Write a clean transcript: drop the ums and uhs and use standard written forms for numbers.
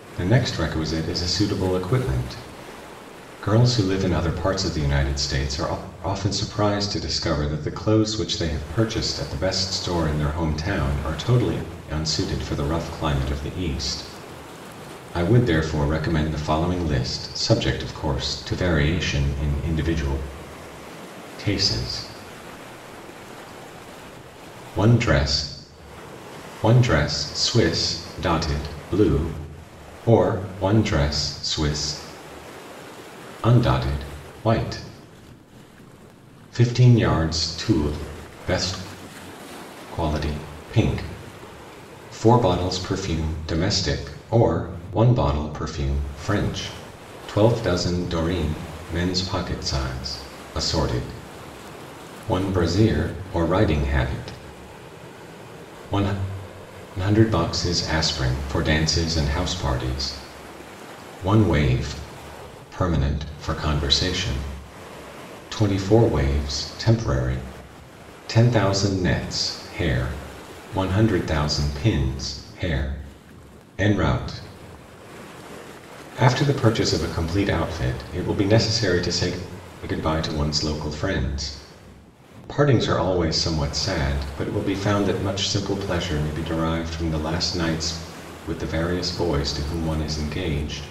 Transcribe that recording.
The next requisite is a suitable equipment. Girls who live in other parts of the United States are often surprised to discover that the clothes which they have purchased at the best store in their hometown are totally unsuited for the rough climate of the East. I would therefore recommend the following list, subject of course to variation in individual tastes. 1 dress, Swiss, dotted, blue, or 1 dress, Swiss, undotted, white. 15 yards tulle, best quality, pink. 4 bottles perfume, domestic, or 1 bottle perfume, French. 12 dozen Dorine, men's pocket size, assorted. 1 brassiere or riding habit. 100 boxes aspirin for dances and house parties. 1 wave, permanent for conversation. 24 waves, temporary. 10,000 nets, hair. 100,000 pins, hair. En route. After the purchase of a complete outfit, it will be necessary to say goodbye to one's local friends. Partings are always somewhat sad, but it will be found that much simple pleasure may be derived from the last nights with the various boys to whom one is engaged.